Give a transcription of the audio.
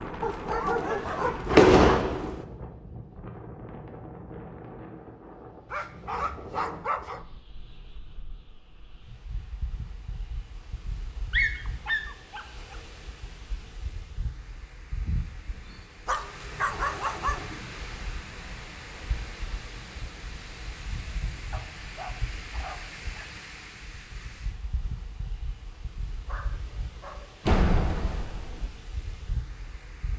(no speech)